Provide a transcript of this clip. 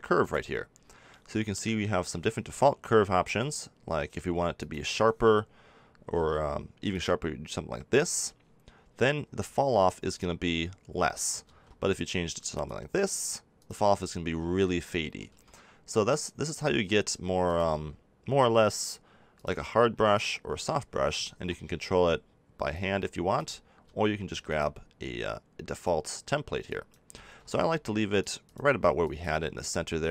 curve right here. So you can see we have some different default curve options, like if you want it to be sharper or even sharper, you do something like this. Then the fall off is going to be less. But if you changed it to something like this, the fall off is going to be really fadey. So this is how you get more or less like a hard brush or a soft brush, and you can control it by hand if you want, or you can just grab a default template here. So I like to leave it right about where we had it in the center there.